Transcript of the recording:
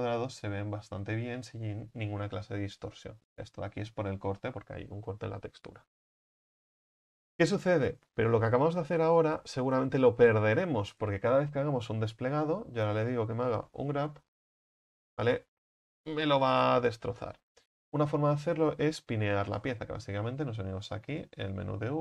cuadrados se ven bastante bien sin ninguna clase de distorsión. Esto de aquí es por el corte, porque hay un corte en la textura. ¿Qué sucede? Pero lo que acabamos de hacer ahora seguramente lo perderemos, porque cada vez que hagamos un desplegado, yo ahora le digo que me haga un grab, ¿vale? Me lo va a destrozar. Una forma de hacerlo es pinear la pieza, que básicamente nos venimos aquí, el menú de